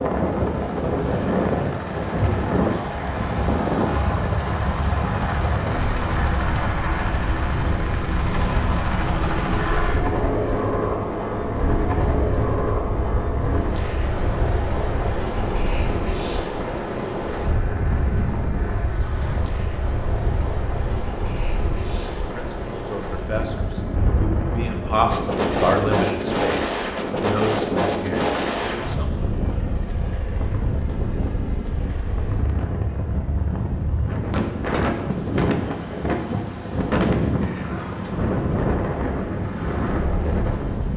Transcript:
Professors, it would be impossible with our limited space. Notice that here. There's something.